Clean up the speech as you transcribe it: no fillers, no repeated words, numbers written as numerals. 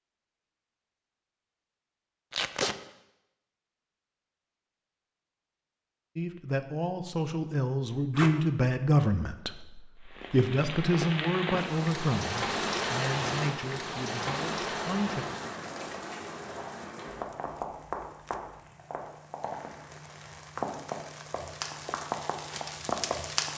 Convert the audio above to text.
Believed that all social ills were due to bad government. If despotism were but overthrown, man's nature would develop unchecked.